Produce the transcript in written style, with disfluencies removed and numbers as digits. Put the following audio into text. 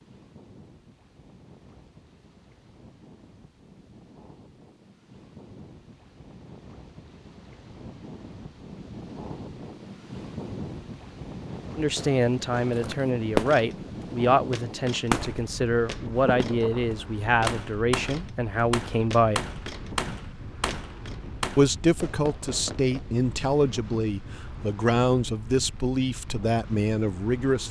Understand time and eternity aright, we ought with attention to consider what idea it is we have of duration and how we came by it. It was difficult to state intelligibly the grounds of this belief to that man of rigorous